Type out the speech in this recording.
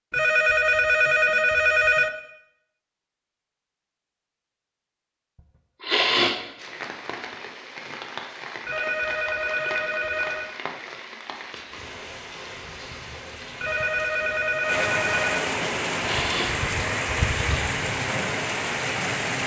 (no speech)